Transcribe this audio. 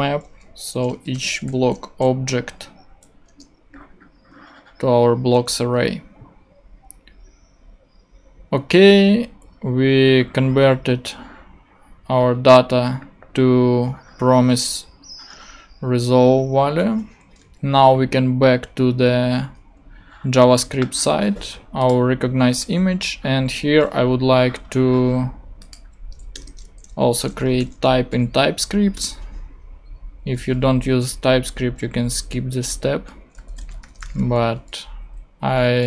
map. So each block object to our blocks array. Okay, we converted our data to promise resolve value. Now we can back to the JavaScript site, our recognize image, and here I would like to also create type in TypeScript. If you don't use TypeScript, you can skip this step, but I